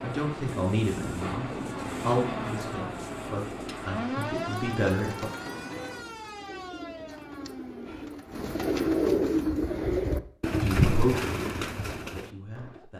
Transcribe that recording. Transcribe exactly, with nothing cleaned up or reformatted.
I don't think I'll need him anymore. I'll use him, but I think it would be better if I... that you have that.